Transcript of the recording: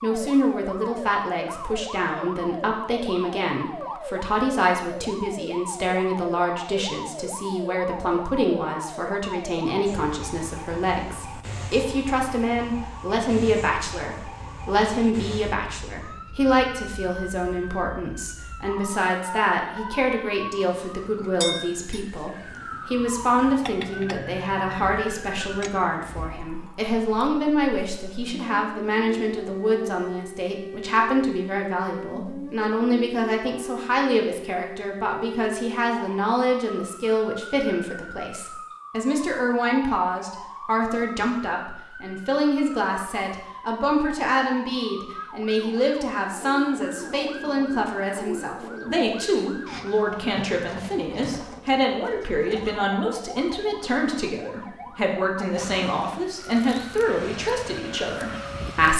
No sooner were the little fat legs pushed down than up they came again, for Totty's eyes were too busy in staring at the large dishes to see where the plum pudding was for her to retain any consciousness of her legs. If you trust a man, let him be a bachelor. Let him be a bachelor. He liked to feel his own importance, and besides that, he cared a great deal for the goodwill of these people. He was fond of thinking that they had a hearty special regard for him. It has long been my wish that he should have the management of the woods on the estate, which happened to be very valuable, not only because I think so highly of his character, but because he has the knowledge and the skill which fit him for the place. As Mr. Irwine paused, Arthur jumped up, and filling his glass said, "A bumper to Adam Bede, and may he live to have sons as faithful and clever as himself." They, too, Lord Cantrip and Phineas, had at one period been on most intimate terms together, had worked in the same office, and had thoroughly trusted each other. "Ask